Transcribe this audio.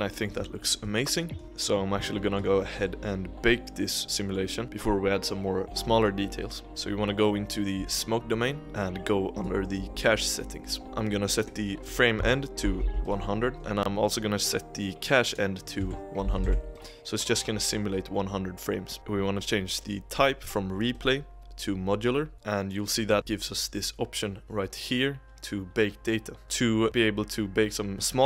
I think that looks amazing, so I'm actually gonna go ahead and bake this simulation before we add some more smaller details. So you want to go into the smoke domain and go under the cache settings. I'm gonna set the frame end to 100, and I'm also gonna set the cache end to 100. So it's just gonna simulate 100 frames. We want to change the type from replay to modular, and you'll see that gives us this option right here to bake data. To be able to bake some small